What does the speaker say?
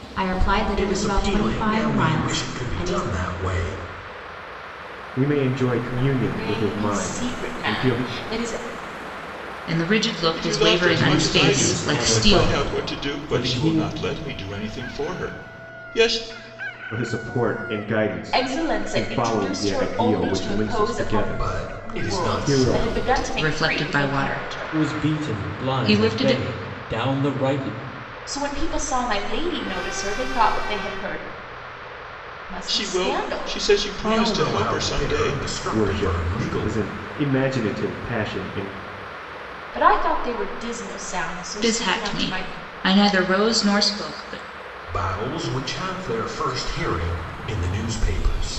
I replied that it was about 25 miles. And that way. We may enjoy communion with his mind and feel and the rigid look is wavering on his face, like steel. I have what to do, but she will not let me do anything for her. Yes. For his support and guidance. Excellency introduced her only to impose upon but it is not so. Reflected by water. He was beaten, blind, he lifted it down the right. So when people saw my lady notice her, they thought what they had heard. She will. She says you promised to help her someday. Worship is an imaginative passion. But I thought they were dismal sounds. So this hacked me. I neither rose nor spoke, but battles which have their first hearing in the newspapers.